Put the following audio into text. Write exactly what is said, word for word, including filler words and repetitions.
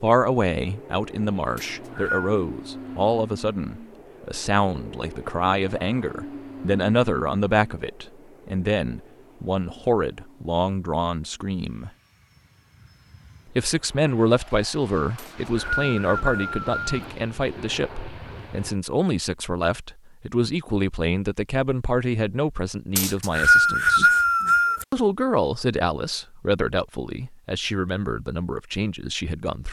Far away, out in the marsh, there arose, all of a sudden, a sound like the cry of anger, then another on the back of it, and then one horrid, long-drawn scream. If six men were left by Silver, it was plain our party could not take and fight the ship, and since only six were left, it was equally plain that the cabin party had no present need of my assistance. "Little girl," said Alice, rather doubtfully, as she remembered the number of changes she had gone through.